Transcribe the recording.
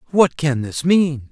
What can this mean?